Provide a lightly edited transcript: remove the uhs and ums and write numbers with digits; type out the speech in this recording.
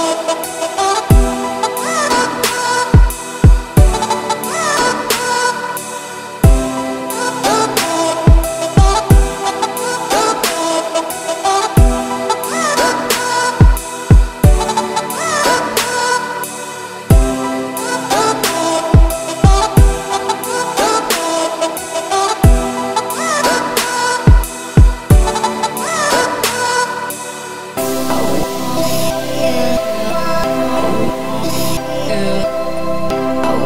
(no speech)